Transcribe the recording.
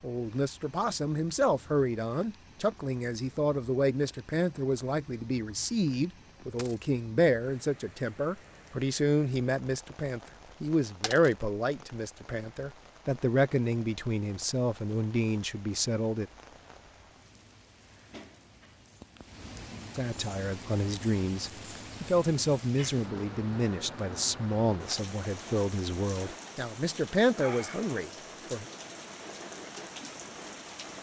Old Mr. Possum himself hurried on, chuckling as he thought of the way Mr. Panther was likely to be received, with old King Bear in such a temper. Pretty soon he met Mr. Panther. He was very polite to Mr. Panther, that the reckoning between himself and Undine should be settled at satire upon his dreams. He felt himself miserably diminished by the smallness of what had filled his world. Now, Mr. Panther was hungry, for